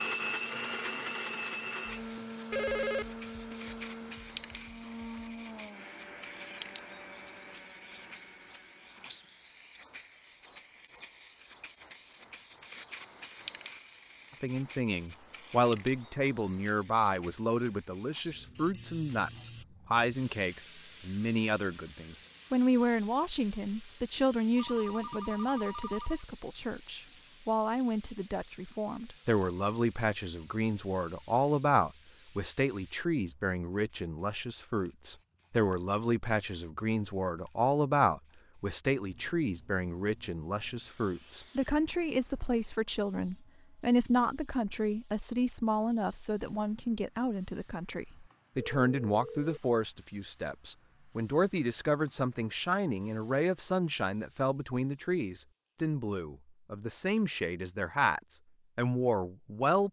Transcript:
laughing and singing, while a big table nearby was loaded with delicious fruits and nuts, pies and cakes, and many other good things. When we were in Washington, the children usually went with their mother to the Episcopal Church, while I went to the Dutch Reformed. There were lovely patches of greensward all about, with stately trees bearing rich and luscious fruits. There were lovely patches of greensward all about, with stately trees bearing rich and luscious fruits. The country is the place for children, and if not the country, a city small enough so that one can get out into the country. They turned and walked through the forest a few steps, when Dorothy discovered something shining in a ray of sunshine that fell between the trees. In blue, of the same shade as their hats, and wore well